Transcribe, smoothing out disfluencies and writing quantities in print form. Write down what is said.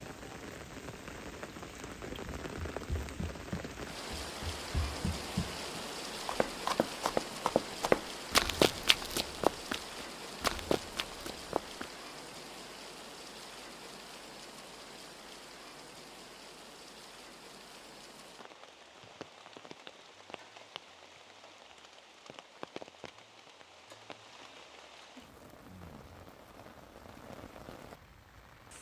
(no speech)